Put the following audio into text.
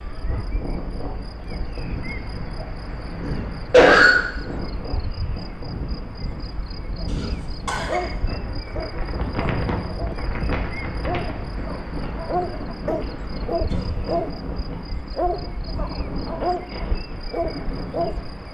(no speech)